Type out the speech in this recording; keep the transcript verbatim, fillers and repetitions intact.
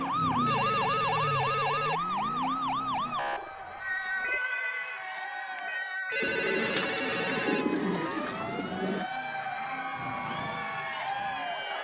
(no speech)